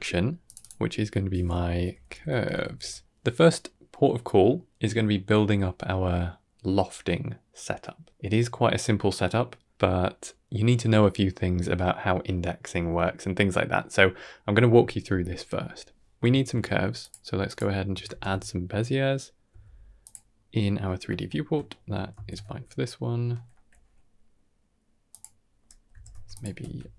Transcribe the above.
action, which is going to be my curves. The first port of call is going to be building up our lofting setup. It is quite a simple setup, but you need to know a few things about how indexing works and things like that. So I'm going to walk you through this first. We need some curves. So let's go ahead and just add some Beziers in our 3D viewport. That is fine for this one. Let's maybe